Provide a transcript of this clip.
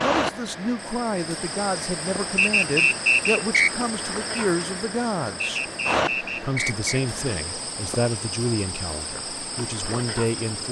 What is this new cry that the gods have never commanded, yet which comes to the ears of the gods? Comes to the same thing as that of the Julian calendar, which is one day in